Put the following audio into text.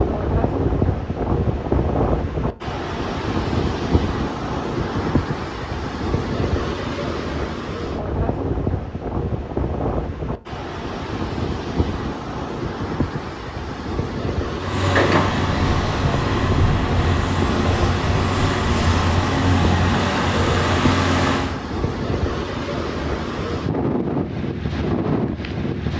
(no speech)